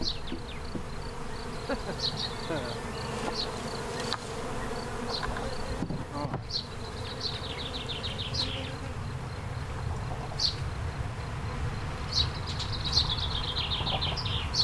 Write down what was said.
(no speech)